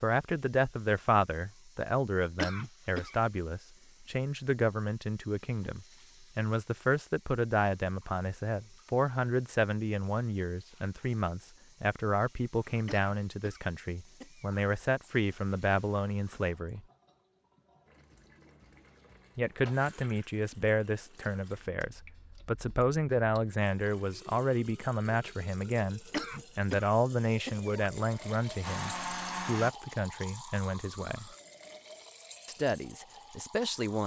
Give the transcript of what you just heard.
For after the death of their father, the elder of them, Aristobulus, changed the government into a kingdom, and was the first that put a diadem upon his head, 471 years and 3 months after our people came down into this country, when they were set free from the Babylonian slavery. Yet could not Demetrius bear this turn of affairs, but supposing that Alexander was already become a match for him again, and that all the nation would at length run to him, he left the country and went his way. Studies, especially one